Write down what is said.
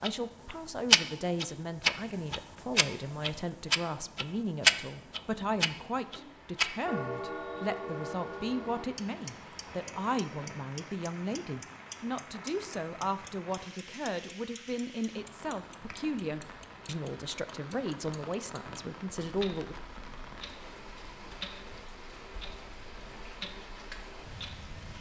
I shall pass over the days of mental agony that followed in my attempt to grasp the meaning of it all. But I am quite determined, let the result be what it may, that I won't marry the young lady. Not to do so after what had occurred would have been in itself peculiar. More destructive raids on the wastelands were considered all that would...